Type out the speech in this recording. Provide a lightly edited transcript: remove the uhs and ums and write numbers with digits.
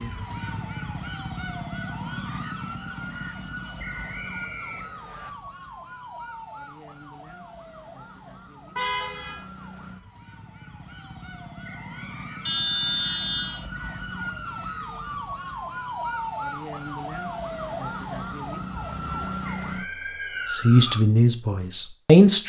So he used to be newsboys. Main Street